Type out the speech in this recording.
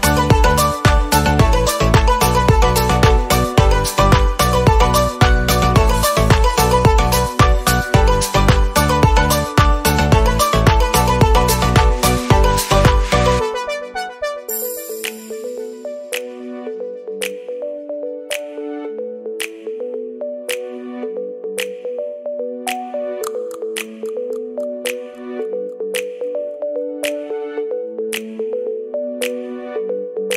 (no speech)